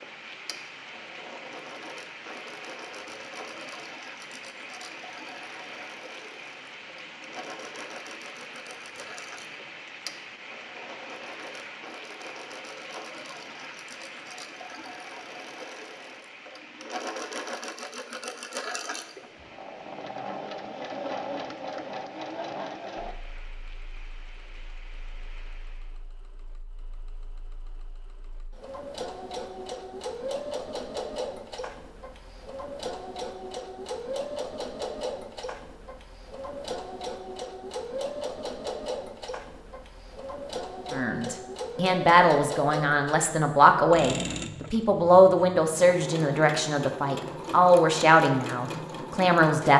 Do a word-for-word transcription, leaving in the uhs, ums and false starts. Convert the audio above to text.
Hand battle was going on less than a block away. The people below the window surged in the direction of the fight. All were shouting now. Clamor was deafening.